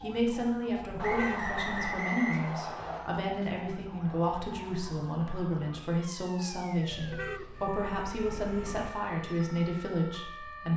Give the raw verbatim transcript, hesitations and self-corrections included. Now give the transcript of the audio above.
He may suddenly, after holding impressions for many years, abandon everything and go off to Jerusalem on a pilgrimage for his soul's salvation, or perhaps he will suddenly set fire to his native village and